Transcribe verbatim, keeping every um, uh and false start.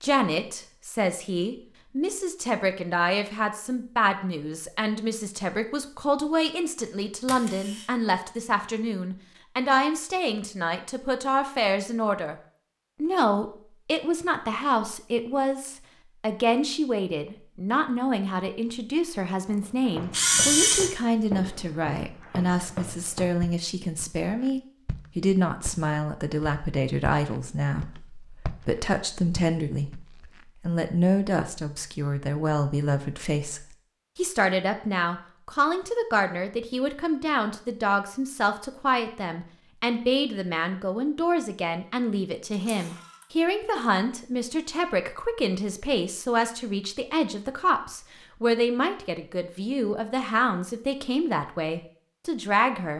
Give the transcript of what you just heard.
"Janet," says he, "Missus Tebrick and I have had some bad news, and Missus Tebrick was called away instantly to London and left this afternoon, and I am staying tonight to put our affairs in order." "No, it was not the house, it was—" Again she waited, not knowing how to introduce her husband's name. "Will you be kind enough to write and ask Missus Sterling if she can spare me?" He did not smile at the dilapidated idols now, but touched them tenderly, and let no dust obscure their well-beloved face. He started up now, calling to the gardener that he would come down to the dogs himself to quiet them, and bade the man go indoors again and leave it to him. Hearing the hunt, Mister Tebrick quickened his pace so as to reach the edge of the copse, where they might get a good view of the hounds if they came that way. To drag her,